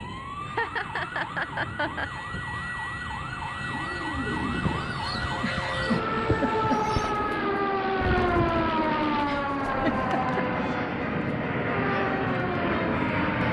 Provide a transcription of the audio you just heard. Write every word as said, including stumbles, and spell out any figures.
(no speech)